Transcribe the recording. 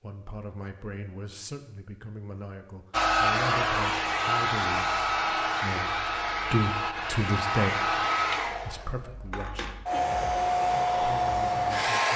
One part of my brain was certainly becoming maniacal. Another part, I believe, do to this day, is perfectly wretched.